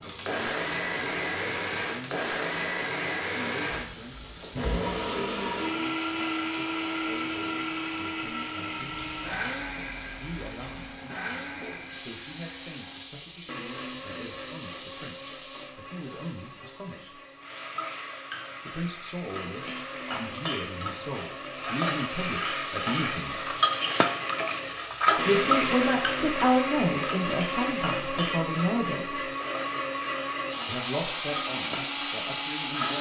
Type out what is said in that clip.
Pues bien, Sebastián, muy contento de escuchar tus historias de hoy y estamos aquí y hablamos sobre cocina extensa. Sabe o que significa extenso? The French. The thing with on is Thomas. The prince saw all this and jeered in his soul, and even in public at meetings. You see, we might stick our nose into a sandbox before we know it. They have lost their arms, they're uttering in